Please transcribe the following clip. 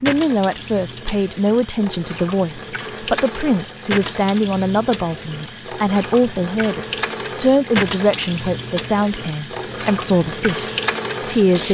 The miller at first paid no attention to the voice, but the prince, who was standing on another balcony and had also heard it, turned in the direction whence the sound came and saw the fish. Tears